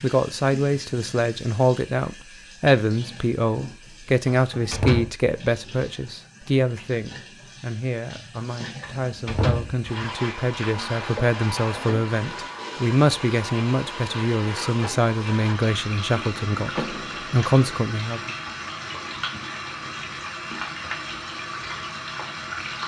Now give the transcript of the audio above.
We got sideways to the sledge and hauled it down. Evans, P.O., getting out of his ski to get better purchase. Do you ever think, and here are my tiresome fellow countrymen too prejudiced to have prepared themselves for the event, we must be getting a much better view of the southern side of the main glacier than Shackleton got, and consequently have